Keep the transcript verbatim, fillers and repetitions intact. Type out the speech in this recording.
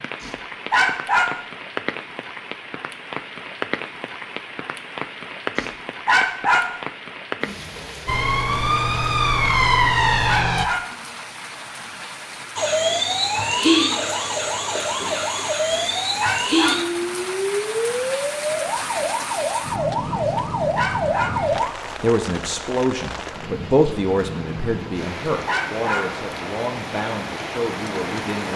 There was an explosion, but both the oarsmen appeared to be unhurt. Water at such long bounds that showed we were within